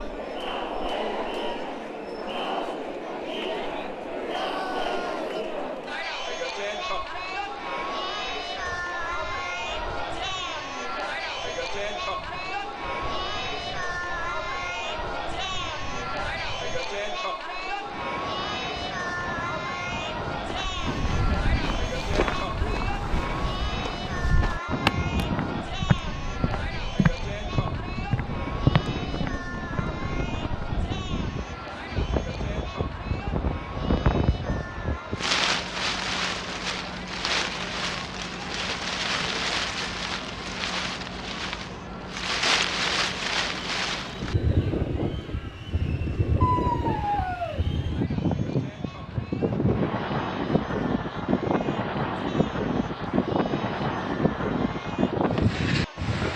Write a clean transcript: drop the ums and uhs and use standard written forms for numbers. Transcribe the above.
(no speech)